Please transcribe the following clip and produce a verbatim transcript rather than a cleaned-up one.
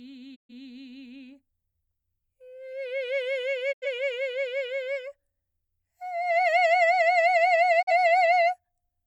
(no speech)